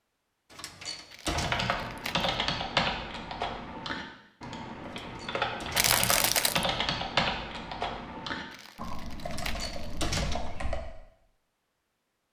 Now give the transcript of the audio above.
(no speech)